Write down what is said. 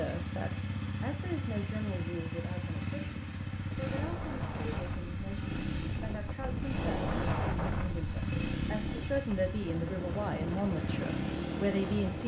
that as there is no general rule without an exception, so there are some favours in this nation that have trouts and salmon in season and winter, as 'tis certain there be in the River Wye in Monmouthshire, where they be in season